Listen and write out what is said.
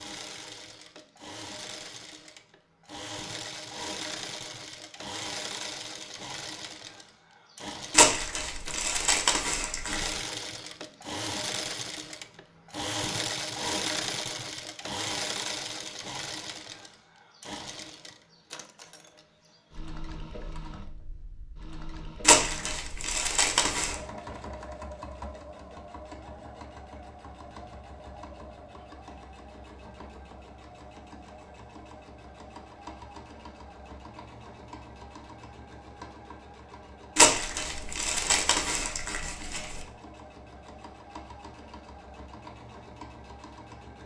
(no speech)